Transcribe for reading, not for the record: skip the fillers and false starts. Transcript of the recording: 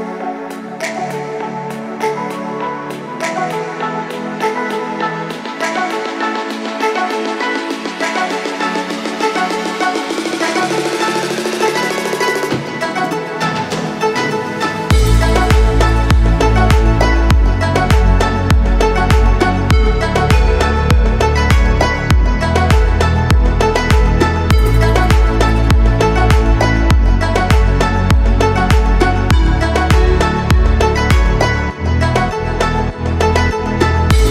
(no speech)